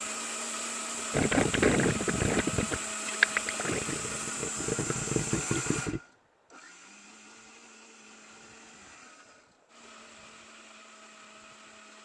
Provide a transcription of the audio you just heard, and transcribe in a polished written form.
(no speech)